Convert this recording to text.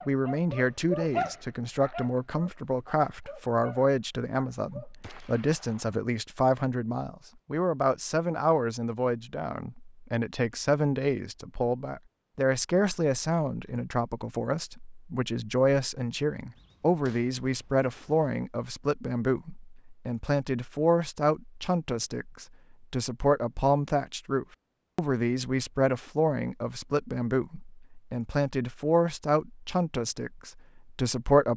We remained here 2 days to construct a more comfortable craft for our voyage to the Amazon, a distance of at least 500 miles. We were about 7 hours in the voyage down, and it takes 7 days to pull back. There is scarcely a sound in a tropical forest, which is joyous and cheering. Over these we spread a flooring of split bamboo, and planted 4 stout chanta sticks to support a palm-thatched roof. Over these we spread a flooring of split bamboo, and planted 4 stout chanta sticks to support a